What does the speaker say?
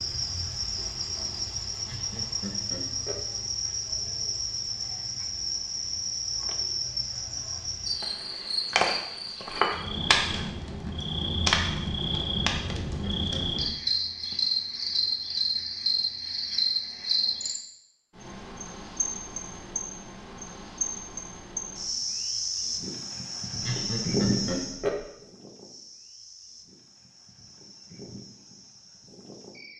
(no speech)